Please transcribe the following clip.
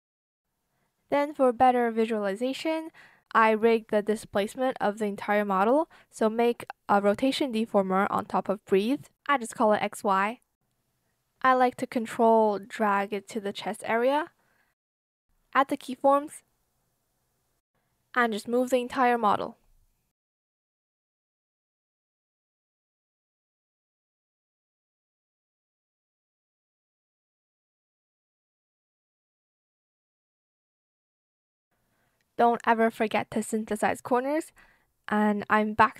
Then for better visualization, I rigged the displacement of the entire model, so make a rotation deformer on top of breathe. I just call it XY. I like to control drag it to the chest area. Add the keyforms, and just move the entire model. Don't ever forget to synthesize corners, and I'm back